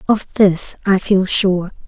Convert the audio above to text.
Of this I feel sure.